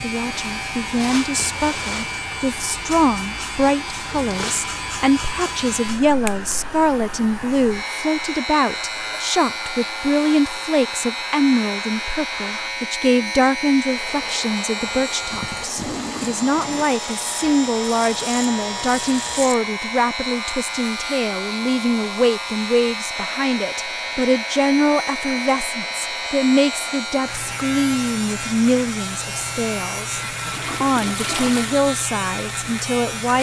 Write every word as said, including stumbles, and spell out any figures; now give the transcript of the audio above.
The water began to sparkle with strong, bright colors, and patches of yellow, scarlet, and blue floated about, shocked with brilliant flakes of emerald and purple, which gave darkened reflections of the birch tops. It is not like a single large animal darting forward with rapidly twisting tail and leaving a wake and waves behind it, but a general effervescence that makes the depths gleam with millions of scales. On between the hillsides until it widens